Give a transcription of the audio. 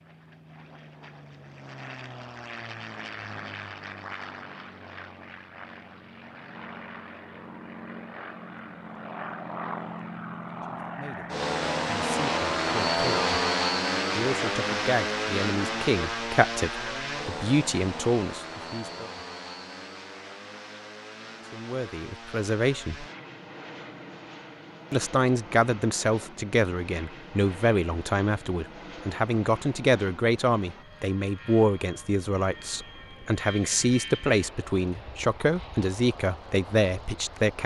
He also took a gag the enemy's king captive. The beauty and tallness of whose building is worthy of preservation. The Philistines gathered themselves together again no very long time afterward, and having gotten together a great army, they made war against the Israelites, and having seized the place between Shochoh and Azekah, they there pitched their camp.